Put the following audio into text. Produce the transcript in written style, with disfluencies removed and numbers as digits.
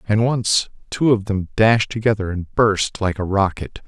and once 2 of them dashed together and burst like a rocket.